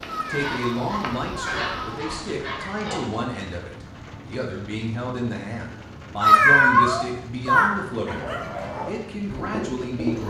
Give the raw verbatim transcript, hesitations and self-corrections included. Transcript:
Take a long light strap with a stick tied to one end of it, the other being held in the hand. By throwing this stick beyond the floating point, it can gradually be